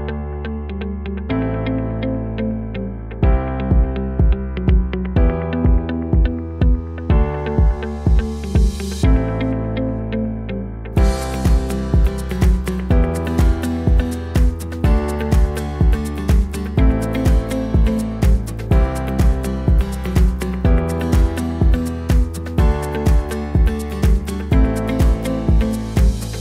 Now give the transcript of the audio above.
(no speech)